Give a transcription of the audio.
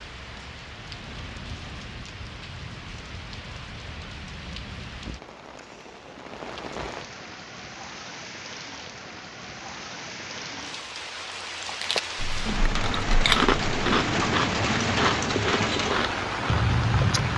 (no speech)